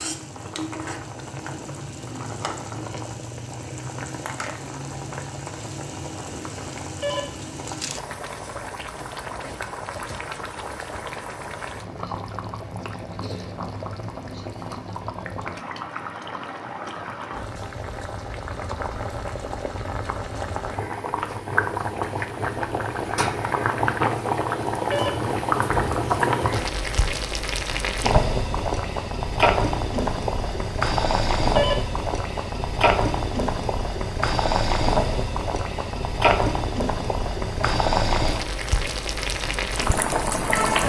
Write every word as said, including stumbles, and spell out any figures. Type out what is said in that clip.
(no speech)